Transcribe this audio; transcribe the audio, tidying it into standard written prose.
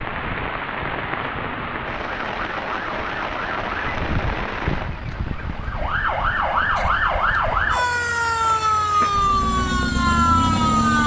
(no speech)